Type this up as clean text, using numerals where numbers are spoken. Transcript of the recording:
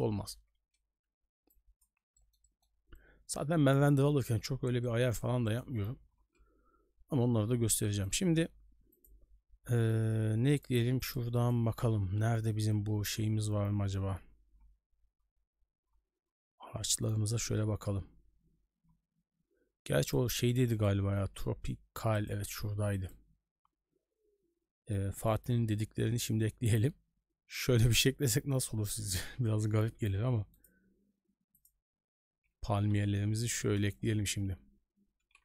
olmaz. Zaten ben render alırken çok öyle bir ayar falan da yapmıyorum. Ama onları da göstereceğim. Şimdi ne ekleyelim? Şuradan bakalım. Nerede bizim bu şeyimiz var mı acaba? Araçlarımıza şöyle bakalım. Gerçi o şeydeydi galiba ya. Tropical. Evet, şuradaydı. Fatih'in dediklerini şimdi ekleyelim. Şöyle bir şey eklesek nasıl olur sizce? Biraz garip gelir ama. Palmiyelerimizi şöyle ekleyelim şimdi.